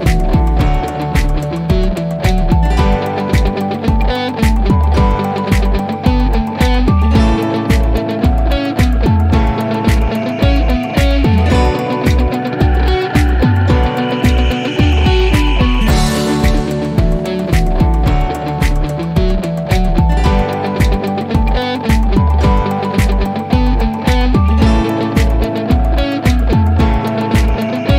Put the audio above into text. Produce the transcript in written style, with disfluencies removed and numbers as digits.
(no speech)